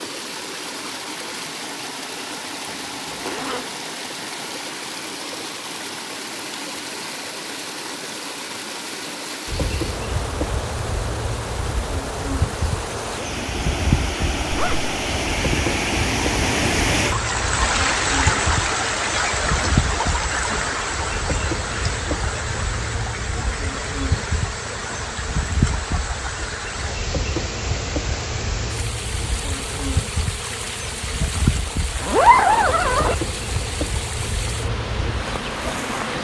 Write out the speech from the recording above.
(no speech)